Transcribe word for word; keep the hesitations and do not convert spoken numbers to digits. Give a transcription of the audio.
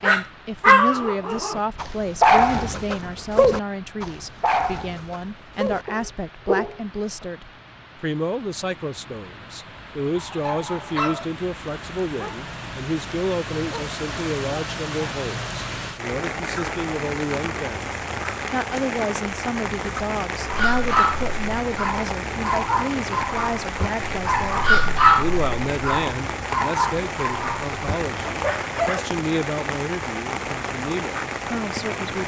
And if the misery of this soft place bring a disdain ourselves and our entreaties, began one, and our aspect black and blistered. Primo, the cyclostomes, whose jaws are fused into a flexible ring, and whose gill openings are simply a large number of holes, one consisting of only one family. Not otherwise in summer do the dogs, now with the foot, now with the muzzle, when by fleas or flies or gadflies they are bitten. Meanwhile, Ned Land, less dedicated to conchology, questioned me about my interview with Captain Nemo. Colonel Surface